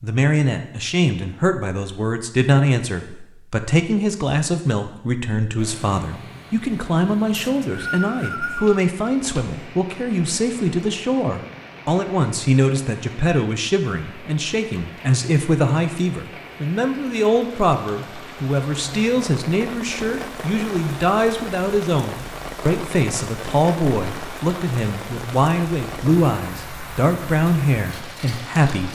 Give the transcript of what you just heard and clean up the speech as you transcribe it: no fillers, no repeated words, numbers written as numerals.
The marionette, ashamed and hurt by those words, did not answer, but taking his glass of milk, returned to his father. "You can climb on my shoulders, and I, who am a fine swimmer, will carry you safely to the shore." All at once he noticed that Geppetto was shivering and shaking as if with a high fever. "Remember the old proverb, whoever steals his neighbor's shirt usually dies without his own." The bright face of a tall boy looked at him with wide-awake blue eyes, dark brown hair, and happy,